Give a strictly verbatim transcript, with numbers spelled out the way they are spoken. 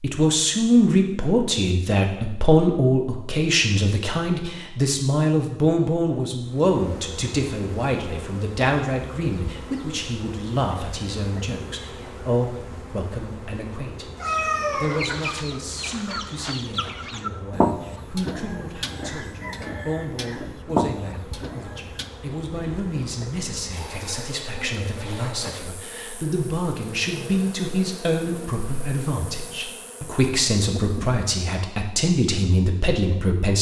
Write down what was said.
It was soon reported that upon all occasions of the kind, the smile of Bon-Bon was wont to differ widely from the downright grin with which he would laugh at his own jokes, or welcome an acquaintance. There was not a single cuisinier in the world who could not have told you that Bon-Bon was a man of culture. It was by no means necessary to the satisfaction of the philosopher that the bargain should be to his own proper advantage. A quick sense of propriety had attended him in the peddling propensity